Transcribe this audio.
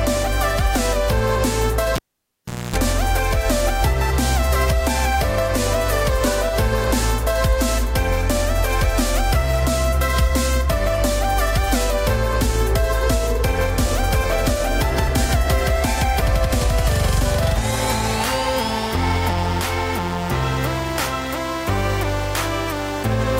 (no speech)